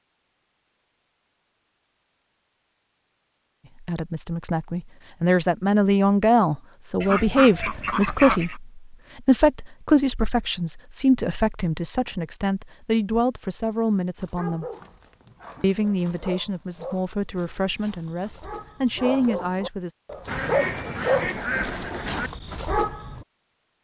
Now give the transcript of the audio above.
added Mr. McSnagley. "And there's that mannerly young gal, so well behaved, Miss Clytie." In fact, Clytie's perfections seemed to affect him to such an extent that he dwelt for several minutes upon them, waiving the invitation of Mrs. Morford to refreshment and rest, and shading his eyes with his